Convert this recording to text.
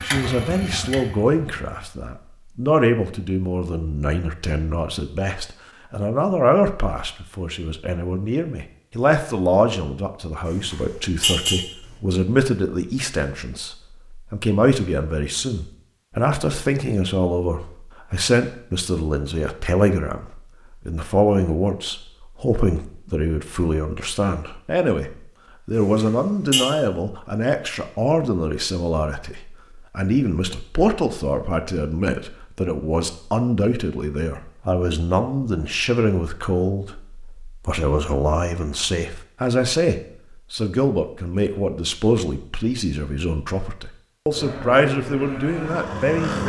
She was a very slow going craft, that, not able to do more than 9 or 10 knots at best, and another hour passed before she was anywhere near me. He left the lodge and went up to the house about 2:30, was admitted at the east entrance, and came out again very soon. And after thinking us all over, I sent Mr. Lindsay a telegram in the following words, hoping that he would fully understand. Anyway, there was an undeniable and extraordinary similarity, and even Mr. Portlethorpe had to admit that it was undoubtedly there. I was numbed and shivering with cold, but I was alive and safe. As I say, Sir Gilbert can make what disposal he pleases of his own property. I'll surprise if they were doing that very